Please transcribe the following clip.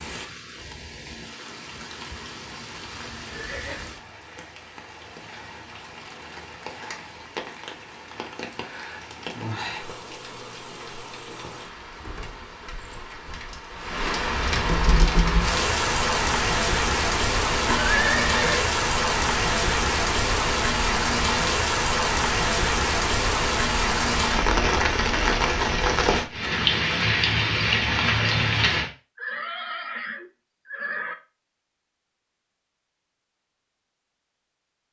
(no speech)